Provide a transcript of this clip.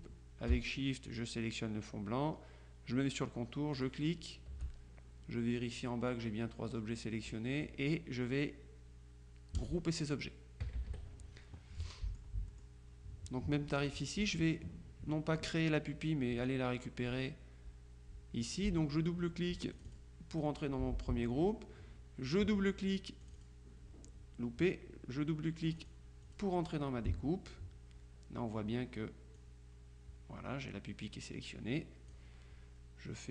Avec Shift, je sélectionne le fond blanc, je me mets sur le contour, je clique, je vérifie en bas que j'ai bien 3 objets sélectionnés et je vais grouper ces objets. Donc même tarif ici, je vais non pas créer la pupille mais aller la récupérer ici. Donc je double-clique pour entrer dans mon premier groupe, je double-clique, loupé, je double-clique pour entrer dans ma découpe. Là on voit bien que voilà, j'ai la pupille qui est sélectionnée. Je fais